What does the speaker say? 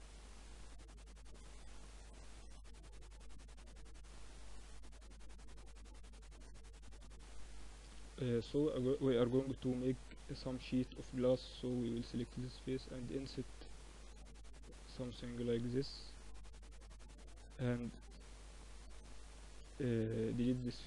So we are going to make some sheet of glass, so we will select this face and insert something like this, and delete this